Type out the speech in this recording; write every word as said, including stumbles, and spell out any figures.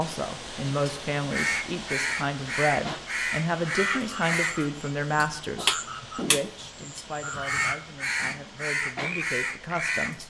Also, in most families, eat this kind of bread and have a different kind of food from their masters, which, in spite of all the arguments I have heard to vindicate the custom,